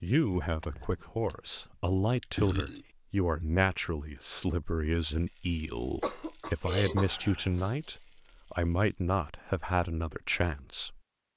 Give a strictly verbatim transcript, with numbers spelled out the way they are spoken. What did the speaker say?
You have a quick horse, a light tilter. You are naturally as slippery as an eel. If I had missed you tonight, I might not have had another chance."